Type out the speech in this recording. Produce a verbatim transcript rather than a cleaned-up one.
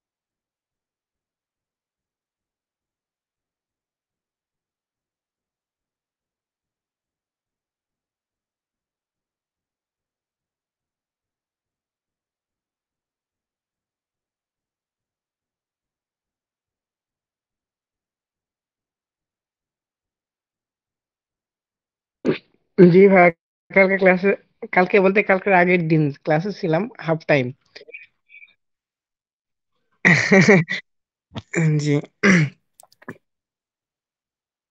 জি ভাই, কালকে ক্লাসে কালকে বলতে কালকের আগের দিন ক্লাসে ছিলাম হাফ টাইম। জি।